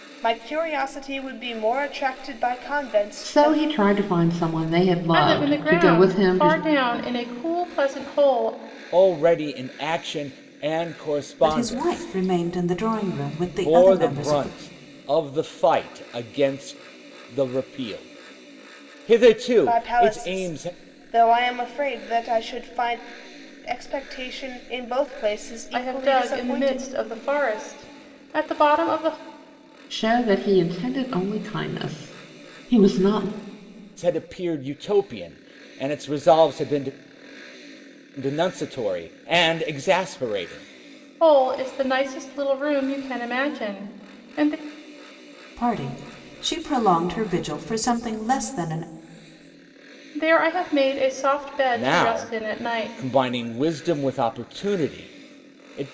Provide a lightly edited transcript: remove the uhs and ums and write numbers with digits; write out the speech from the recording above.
My curiosity would be more attracted by convents. So he tried to find someone they had loved to go with him far down in a cool, pleasant hole. Already in action and correspondence. But his wife remained in the drawing room with the other members of the fight against the repeal. Hitherto, its aims... Though I am afraid that I should find expectation in both places equally disappointing. I have dug in the midst of the forest, at the bottom of the... Show that he intended only kindness. He was not... It had appeared utopian, and its resolves had been denunciatory and exasperating. Hole is the nicest little room you can imagine, and the... Party. She prolonged her vigil for something less than an... There I have made a soft bed to rest in at night. Combining wisdom with opportunity,